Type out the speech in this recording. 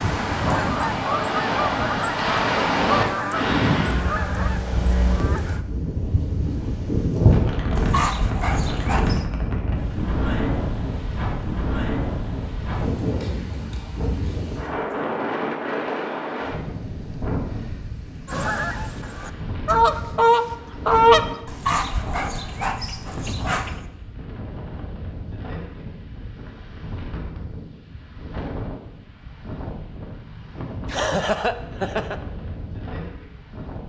(no speech)